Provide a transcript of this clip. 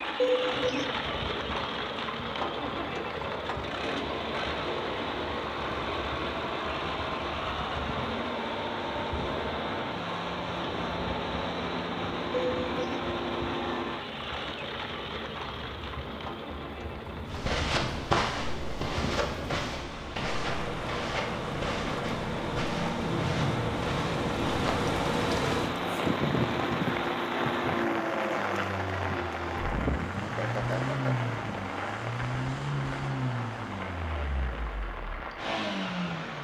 (no speech)